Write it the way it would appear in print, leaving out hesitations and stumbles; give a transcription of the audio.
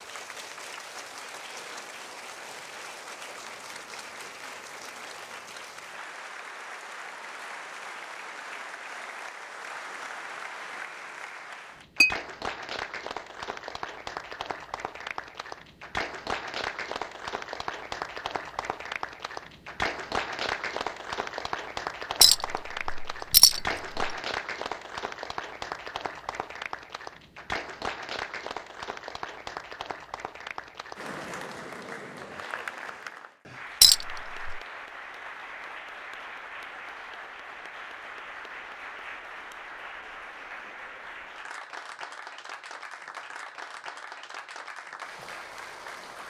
(no speech)